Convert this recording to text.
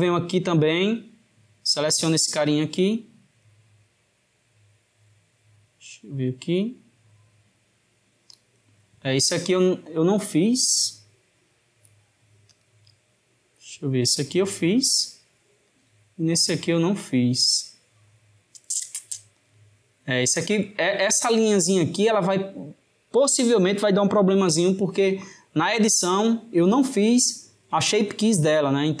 Venho aqui também, seleciono esse carinha aqui. Deixa eu ver aqui. Isso aqui eu não fiz. Deixa eu ver, esse aqui eu fiz. E nesse aqui eu não fiz. Esse aqui, essa linhazinha aqui, ela vai, possivelmente vai dar um problemazinho, porque na edição eu não fiz a shape keys dela, né?